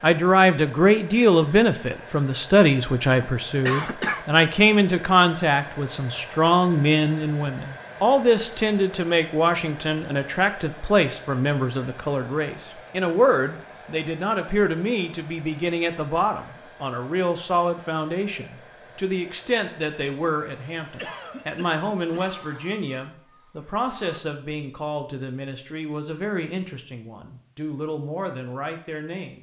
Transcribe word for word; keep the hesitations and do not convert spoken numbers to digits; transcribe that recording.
I derived a great deal of benefit from the studies which I pursued, and I came into contact with some strong men and women. All this tended to make Washington an attractive place for members of the colored race. In a word, they did not appear to me to be beginning at the bottom, on a real solid foundation, to the extent that they were at Hampton. At my home in West Virginia, the process of being called to the ministry was a very interesting one, due little more than write their names.